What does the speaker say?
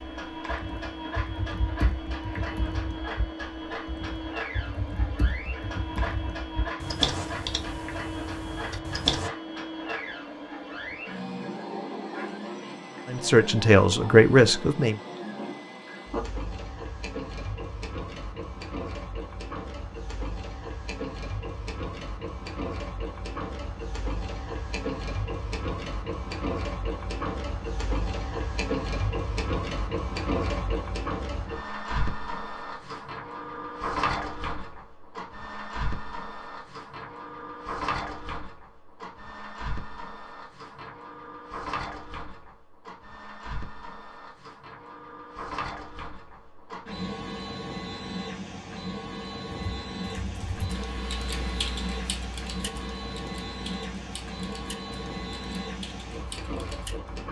Search entails a great risk with me.